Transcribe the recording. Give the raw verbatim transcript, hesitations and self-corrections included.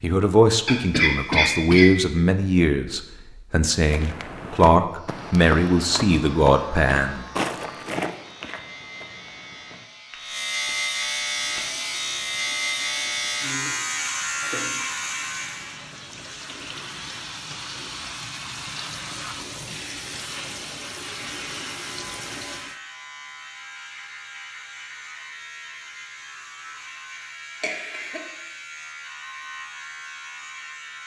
He heard a voice speaking to him across the waves of many years, and saying, "Clark, Mary will see the god Pan."